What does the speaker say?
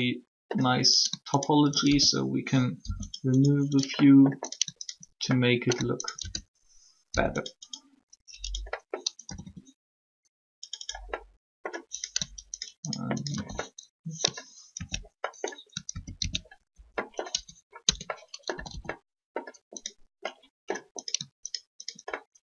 nice topology, so we can remove a few to make it look better.